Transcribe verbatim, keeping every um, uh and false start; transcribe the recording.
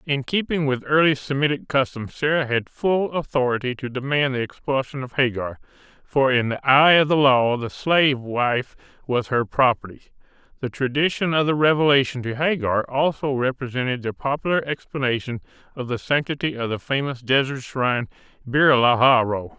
In keeping with early Semitic custom, Sarah had full authority to demand the expulsion of Hagar, for in the eye of the law, the slave wife was her property. The tradition of the revelation to Hagar also represented the popular explanation of the sanctity of the famous desert shrine Bir Lahai Roi.